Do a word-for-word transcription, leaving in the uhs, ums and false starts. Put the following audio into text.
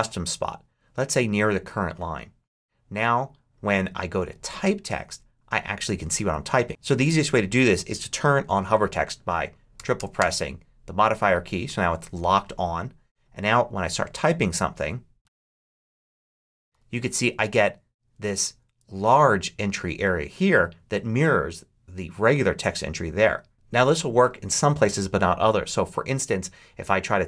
custom spot. Let's say near the current line. Now when I go to type text I actually can see what I'm typing. So the easiest way to do this is to turn on hover text by triple pressing the modifier key. So now it's locked on. And now when I start typing something you can see I get this large entry area here that mirrors the regular text entry there. Now this will work in some places but not others. So for instance if I try to